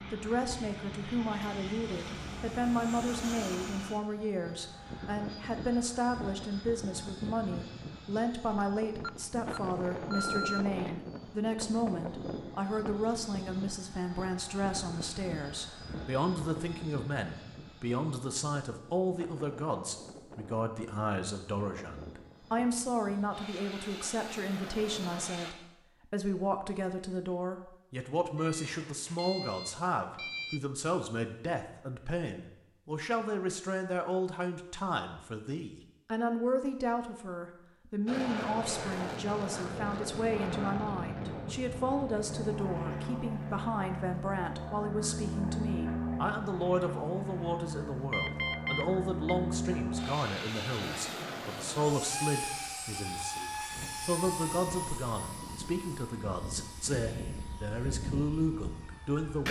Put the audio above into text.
The dressmaker to whom I had alluded had been my mother's maid in former years, and had been established in business with money lent by my late stepfather, Mr. Germain. The next moment, I heard the rustling of Mrs. Van Brandt's dress on the stairs. Beyond the thinking of men, beyond the sight of all the other gods, regard the eyes of Dorozhand. I am sorry not to be able to accept your invitation, I said, as we walked together to the door. Yet what mercy should the small gods have, who themselves made death and pain? Or shall they restrain their old hound Time for thee? An unworthy doubt of her, the mean offspring of jealousy, found its way into my mind. She had followed us to the door, keeping behind Van Brandt while he was speaking to me. I am the lord of all the waters in the world, and all the long streams garner in the hills, but the soul of Slid is in the sea. So that the gods of Pagana, speaking to the gods, say, there is Kulugund doing the